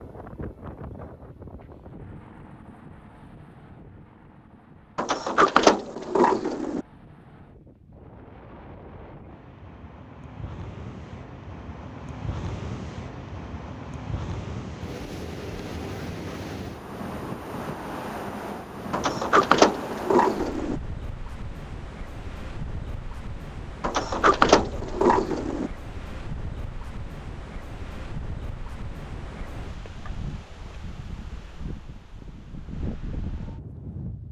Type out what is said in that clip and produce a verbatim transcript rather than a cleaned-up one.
(no speech)